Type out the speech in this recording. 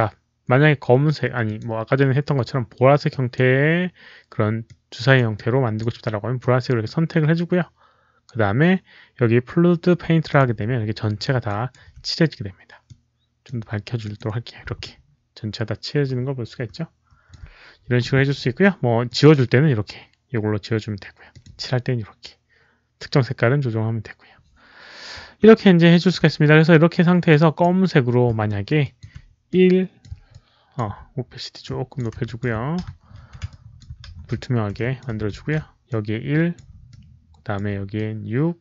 만약에 검은색, 아니 뭐 아까 전에 했던 것처럼 보라색 형태의 그런 주사위 형태로 만들고 싶다라고 하면 보라색으로 이렇게 선택을 해주고요. 그 다음에 여기 플루드 페인트를 하게 되면 이렇게 전체가 다 칠해지게 됩니다. 좀 더 밝혀주도록 할게요. 이렇게 전체가 다 칠해지는 걸 볼 수가 있죠. 이런 식으로 해줄 수 있고요. 뭐 지워줄 때는 이렇게 이걸로 지워주면 되고요. 칠할 때는 이렇게 특정 색깔은 조정하면 되고요. 이렇게 이제 해줄 수가 있습니다. 그래서 이렇게 상태에서 검은색으로 만약에 오페시티 조금 높여주고요. 불투명하게 만들어주고요. 여기에 1, 그 다음에 여기엔 6,